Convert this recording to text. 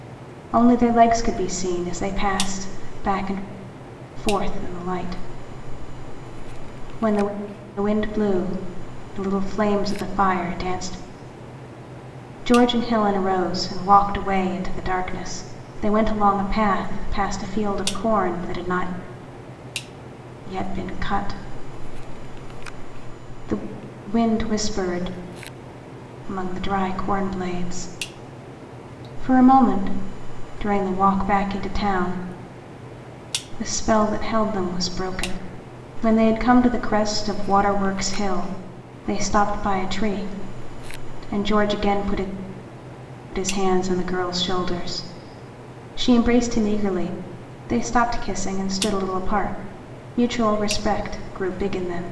Only their legs could be seen as they passed back and forth in the light. When the wind blew, the little flames of the fire danced. George and Helen arose and walked away into the darkness. They went along a path past a field of corn that had not yet been cut. The wind whispered among the dry corn blades. For a moment, during the walk back into town, the spell that held them was broken. When they had come to the crest of Waterworks Hill, they stopped by a tree, and George again put his hands on the girl's shoulders. She embraced him eagerly. They stopped kissing and stood a little apart. Mutual respect grew big in them.